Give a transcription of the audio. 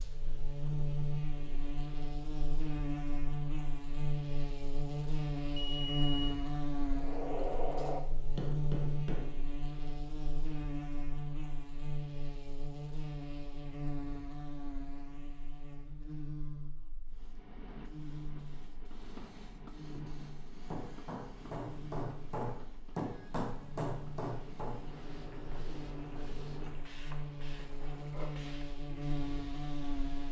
(no speech)